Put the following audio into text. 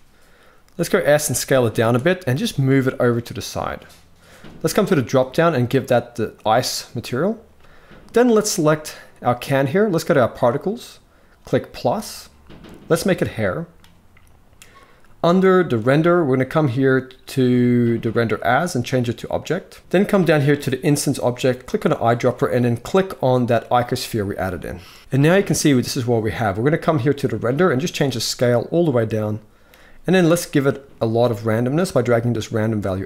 Let's go S and scale it down a bit and just move it over to the side. Let's come to the drop down and give that the ice material. Then let's select our can here. Let's go to our particles, click plus. Let's make it hair. Under the render, we're going to come here to the render as and change it to object. Then come down here to the instance object, click on the eyedropper, and then click on that icosphere we added in. And now you can see this is what we have. We're going to come here to the render and just change the scale all the way down. And then let's give it a lot of randomness by dragging this random value